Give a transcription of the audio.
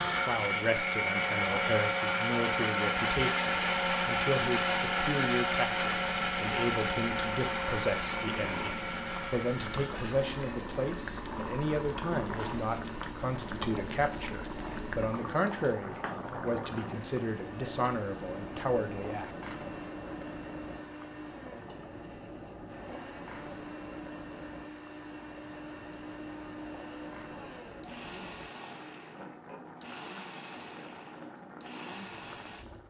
Cloud rested on General Harris's military reputation until his superior tactics enabled him to dispossess the enemy, for then to take possession of the place at any other time was not to constitute a capture, but on the contrary was to be considered a dishonorable and cowardly act.